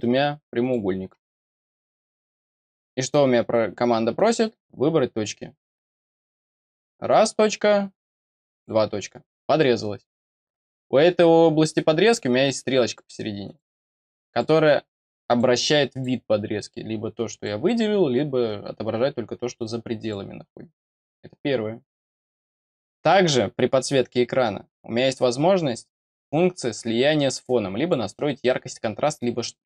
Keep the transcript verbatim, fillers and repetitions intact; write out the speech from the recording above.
двумя прямоугольниками. И что у меня про команда просит? Выбрать точки. Раз точка, два точка. Подрезалась. У этой области подрезки у меня есть стрелочка посередине, которая обращает вид подрезки. Либо то, что я выделил, либо отображает только то, что за пределами находится. Это первое. Также при подсветке экрана у меня есть возможность функции слияния с фоном. Либо настроить яркость, контраст, либо